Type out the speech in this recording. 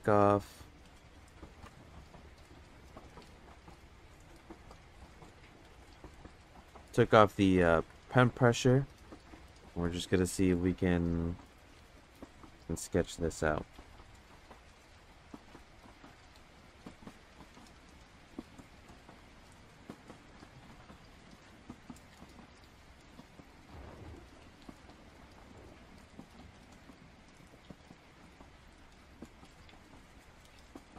Scarf. Took off the pen pressure. We're just gonna see if we can sketch this out.